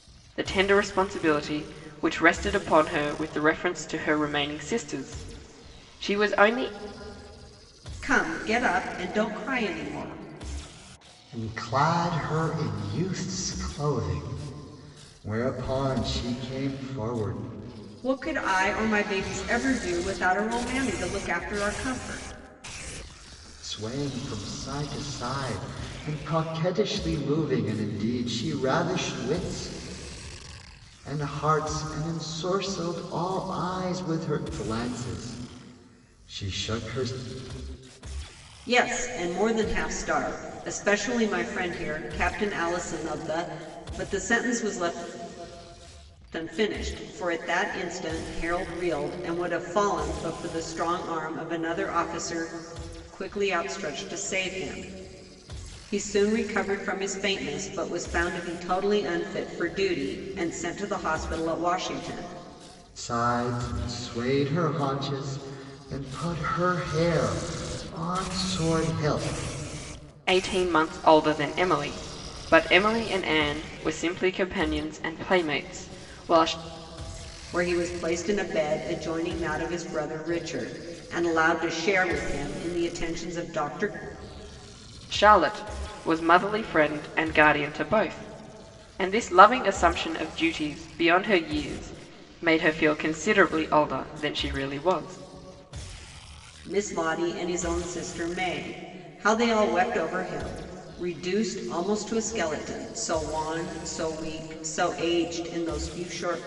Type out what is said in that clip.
the tender responsibility which rested upon her with the reference to her remaining sisters. She was only... Come, get up, and don't cry anymore. And clad her in youth's clothing, whereupon she came forward. What could I or my babies ever do without our old mammy to look after our comfort? Swaying from side to side, and coquettishly moving, and indeed she ravished wits and hearts, and ensorcelled all eyes with her glances. She shook her... Yes, and more than half starved, especially my friend here, Captain Allison of the... But the sentence was left unfinished, for at that instant Harold reeled and would have fallen but for the strong arm of another officer quickly outstretched to save him. He soon recovered from his faintness, but was found to be totally unfit for duty and sent to the hospital at Washington. Sighed and swayed her haunches and put her hair on sword hilt. 18 months older than Emily, but Emily and Anne were simply companions and playmates, where he was placed in a bed adjoining that of his brother Richard, and allowed to share with him in the attentions of Dr. Charlotte was motherly friend and guardian to both, and this loving assumption of duties beyond her years made her feel considerably older than she really was. Miss Lottie and his own sister May, how they all wept over him, reduced almost to a skeleton, so wan, so weak, so aged in those few short